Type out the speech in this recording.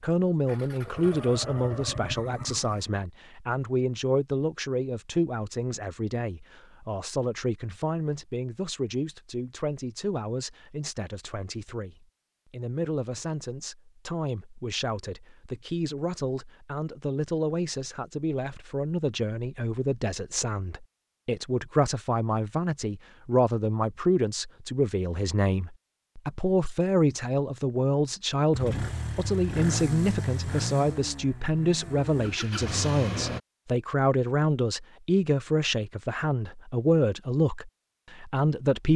Colonel Milman included us among the special exercise men, and we enjoyed the luxury of 2 outings every day, our solitary confinement being thus reduced to 22 hours instead of 23. In the middle of a sentence, "Time" was shouted, the keys rattled, and the little oasis had to be left for another journey over the desert sand. It would gratify my vanity rather than my prudence to reveal his name. A poor fairy tale of the world's childhood, utterly insignificant beside the stupendous revelations of science. They crowded round us, eager for a shake of the hand, a word, a look, and that people